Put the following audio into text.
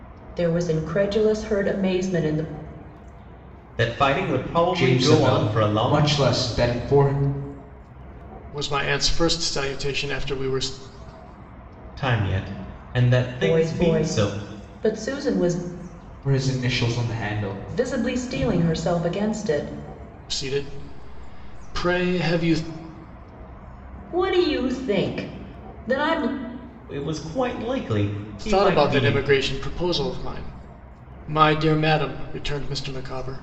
There was incredulous, hurt amazement in the... That fighting would probably go on for a long... Much less than for... Was my aunt's first salutation after we were... Time yet, and that thing's being so... But Susan was... Were his initials on the handle? Visibly steeling herself against it. Seated. Pray, have you... What do you think? That I'm... It was quite likely. Thought about that immigration proposal of mine. My dear madam, returned Mr. Micawber.